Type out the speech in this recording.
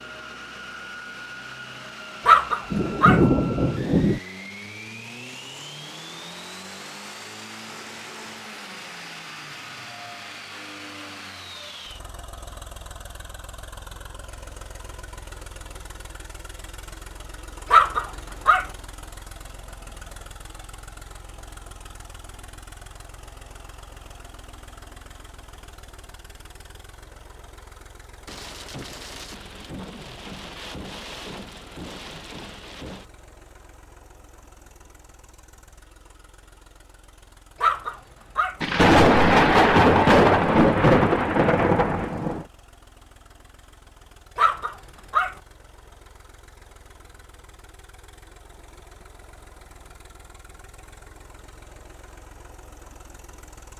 (no speech)